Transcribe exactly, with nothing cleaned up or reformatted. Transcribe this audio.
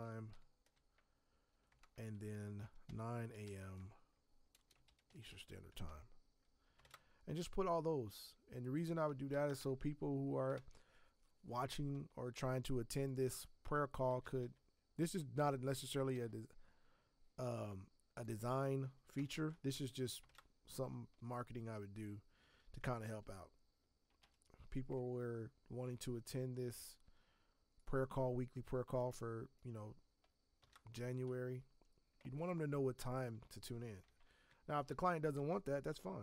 time, and then nine A M Eastern Standard Time. And just put all those. And the reason I would do that is so people who are watching or trying to attend this prayer call could, this is not necessarily a, um, a design feature. This is just some marketing I would do to kind of help out. People were wanting to attend this prayer call, weekly prayer call for, you know, January. You'd want them to know what time to tune in. Now, if the client doesn't want that, that's fine.